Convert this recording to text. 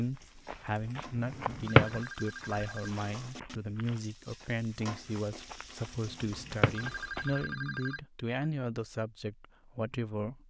Having not been able to apply her mind to the music or painting she was supposed to study, nor indeed to any other subject whatever,